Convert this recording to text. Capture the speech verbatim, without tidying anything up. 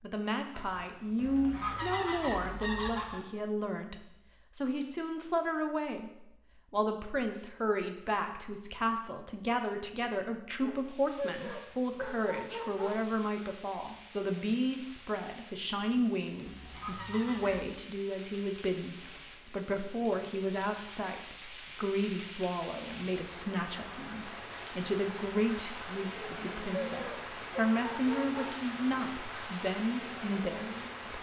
But the magpie knew no more than the lesson he had learnt, so he soon fluttered away, while the prince hurried back to his castle to gather together a troop of horsemen full of courage for whatever might befall. So the bee spread his shining wings and flew away to do as he was bidden, but before he was out of sight a greedy swallow made a snatch at him, and to the great grief of the princess her messenger was not then and there.